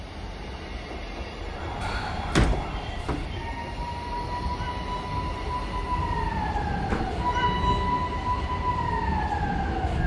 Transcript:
(no speech)